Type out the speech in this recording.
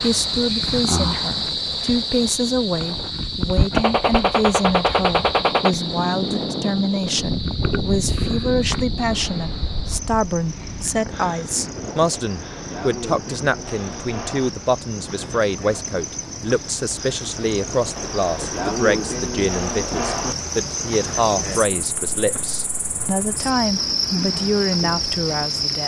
He stood facing her, 2 paces away, waiting and gazing at her with wild determination, with feverishly passionate, stubborn, set eyes. Marsden, who had tucked his napkin between 2 of the buttons of his frayed waistcoat, looked suspiciously across the glass at the dregs of the gin and bitters that he had half raised to his lips. Another time, but you're enough to rouse the dead.